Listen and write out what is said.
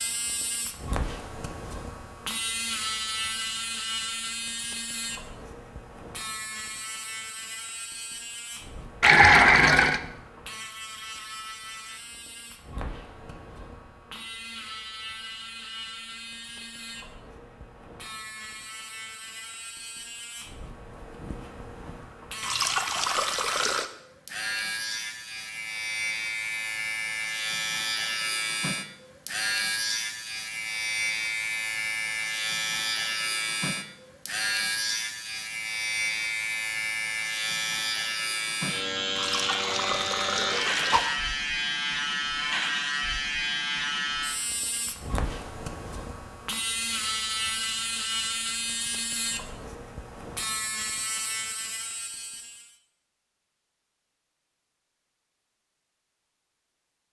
(no speech)